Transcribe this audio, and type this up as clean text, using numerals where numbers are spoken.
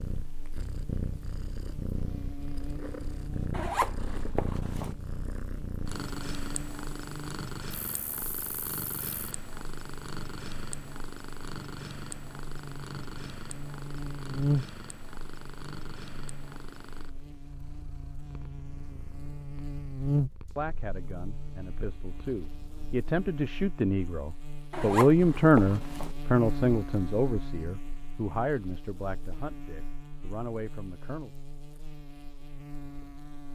Black had a gun and a pistol too. He attempted to shoot the Negro, but William Turner, Colonel Singleton's overseer, who hired Mr. Black to hunt Dick, to run away from the colonel.